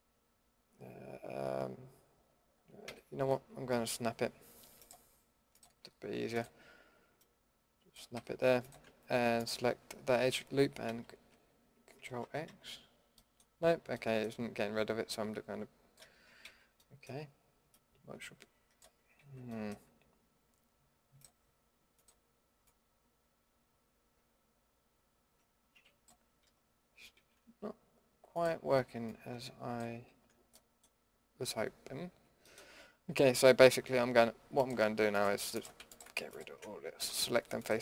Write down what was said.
You know what? I'm going to snap it to be easier. Just snap it there and select that edge loop and Control X. Nope. Okay, it's not getting rid of it, so I'm going to. Okay. What should? Not quite working as I was hoping. Okay, so basically what I'm going to do now is just get rid of all this, select them face